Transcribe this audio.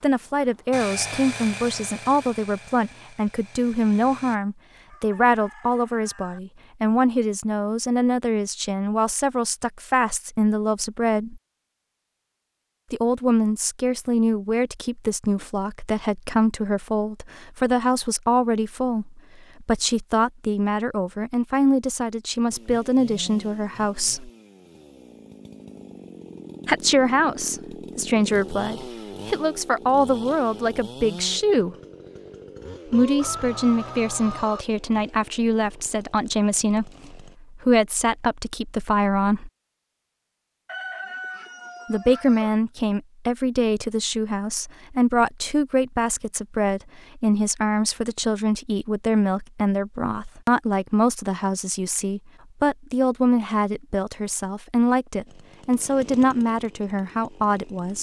Then a flight of arrows came from bushes, and although they were blunt and could do him no harm, they rattled all over his body, and one hit his nose and another his chin, while several stuck fast in the loaves of bread. The old woman scarcely knew where to keep this new flock that had come to her fold, for the house was already full. But she thought the matter over and finally decided she must build an addition to her house. "That's your house," the stranger replied. "It looks for all the world like a big shoe." "Moody Spurgeon Macpherson called here tonight after you left," said Aunt Jamesina, who had sat up to keep the fire on. The baker man came every day to the shoe house and brought 2 great baskets of bread in his arms for the children to eat with their milk and their broth. Not like most of the houses you see, but the old woman had it built herself and liked it, and so it did not matter to her how odd it was.